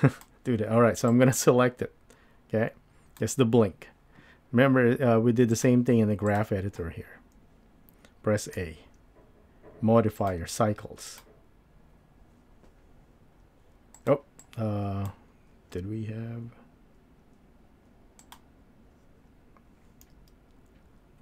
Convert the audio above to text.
do that. All right, so I'm going to select it. Okay, it's the blink. Remember, we did the same thing in the graph editor here. Press A. Modify your cycles. Oh, did we have...